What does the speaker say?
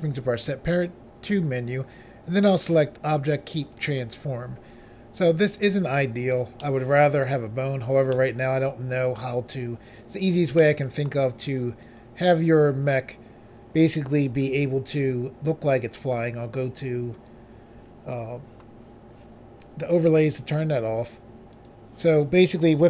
Brings up our set parent to menu, and then I'll select object keep transform. So this isn't ideal. I would rather have a bone. However, right now I don't know how to. It's the easiest way I can think of to have your mech basically be able to look like it's flying. I'll go to the overlays to turn that off. So basically with